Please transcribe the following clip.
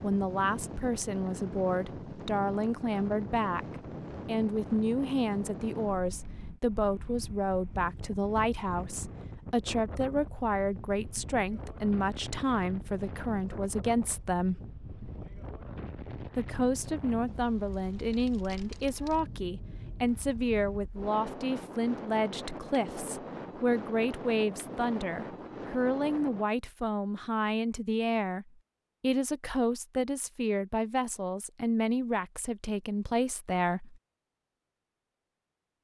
When the last person was aboard, Darling clambered back, and with new hands at the oars, the boat was rowed back to the lighthouse, a trip that required great strength and much time, for the current was against them. The coast of Northumberland in England is rocky and severe, with lofty flint-ledged cliffs, where great waves thunder, hurling the white foam high into the air. It is a coast that is feared by vessels, and many wrecks have taken place there.